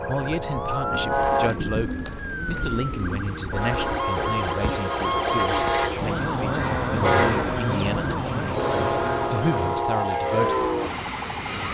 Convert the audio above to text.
While yet in partnership with Judge Logan, Mr. Lincoln went into the national campaign of 1844, making speeches in Illinois, Indiana, and Ohio, to whom he was thoroughly devoted.